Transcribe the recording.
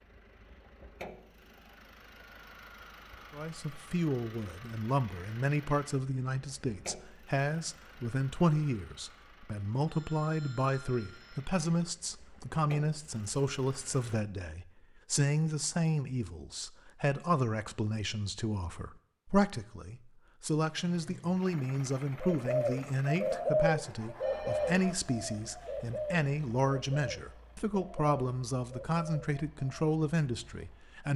The price of fuel wood and lumber in many parts of the United States has, within 20 years, been multiplied by 3. The pessimists, the communists, and socialists of that day, seeing the same evils, had other explanations to offer. Practically, selection is the only means of improving the innate capacity of any species in any large measure. Difficult problems of the concentrated control of industry